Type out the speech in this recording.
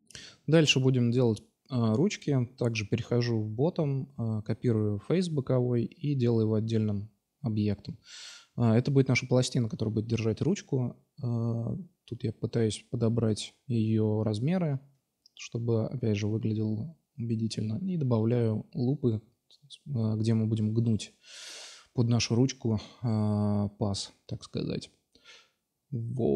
Дальше будем делать ручки. Также перехожу в bottom, копирую фейс боковой и делаю его отдельным объектом. Это будет наша пластина, которая будет держать ручку. Тут я пытаюсь подобрать ее размеры, чтобы, опять же, выглядел убедительно. И добавляю лупы, где мы будем гнуть под нашу ручку паз, так сказать. Вот.